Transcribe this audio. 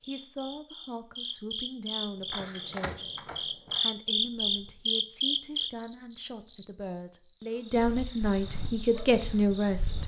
He saw the hawk swooping down upon the church, and in a moment he had seized his gun and shot at the bird. Laid down at night he could get no rest.